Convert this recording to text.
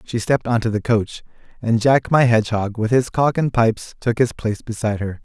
She stepped onto the coach, and Jack my Hedgehog, with his cock and pipes, took his place beside her.